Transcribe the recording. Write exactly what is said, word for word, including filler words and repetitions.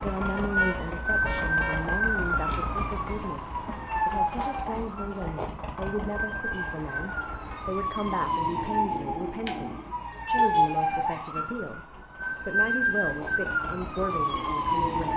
There are memories and affections and longings after perfect goodness that have such a strong hold on you, they would never quit you for long. They would come back and be pain to you, repentance, chosen the most effective appeal. But Maggie's will was fixed unswervingly on the coming rain.